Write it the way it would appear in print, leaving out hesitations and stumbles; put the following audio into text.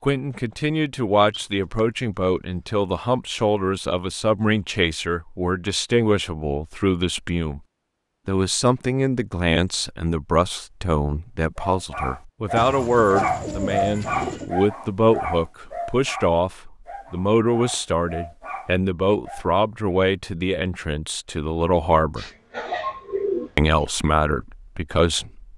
Quentin continued to watch the approaching boat until the humped shoulders of a submarine chaser were distinguishable through the spume. There was something in the glance and the brusque tone that puzzled her. Without a word, the man with the boat hook pushed off, the motor was started, and the boat throbbed her way to the entrance to the little harbor. Nothing else mattered, because